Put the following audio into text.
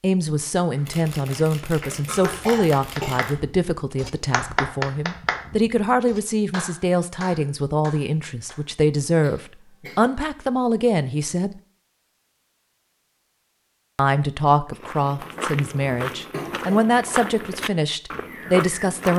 Ames was so intent on his own purpose and so fully occupied with the difficulty of the task before him that he could hardly receive Mrs. Dale's tidings with all the interest which they deserved. "Unpack them all again," he said. Time to talk of Crofts and his marriage, and when that subject was finished, they discussed their